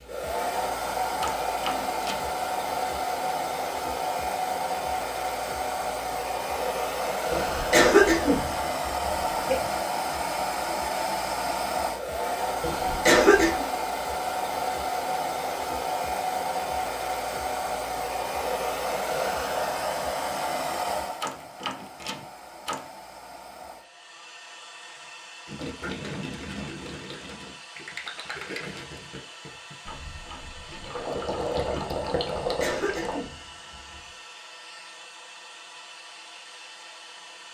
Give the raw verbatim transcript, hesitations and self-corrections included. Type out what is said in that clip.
(no speech)